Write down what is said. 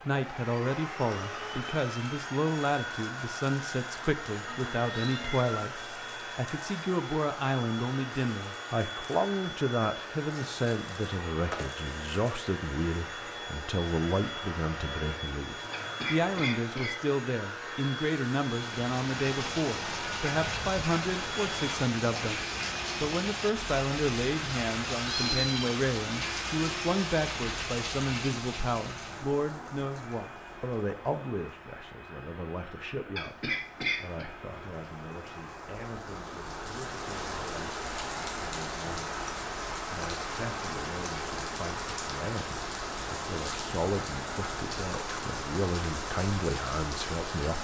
Night had already fallen, because in this low latitude the sun sets quickly, without any twilight. I could see Gueboroa Island only dimly. I clung to that heaven-sent bit of wreckage, exhausted and weary, until the light began to break anew. The islanders were still there, in greater numbers than on the day before, perhaps 500 or 600 of them. But when the first islander laid hands on the companionway railing, he was flung backwards by some invisible power, Lord knows what. One of the ugliest vessels that ever left a shipyard, and I thought I had never seen anything so beautiful in my life as this moment, and I certainly never been thankful for anything before a solid and twisted deck where wheeling, kindly hands helped me up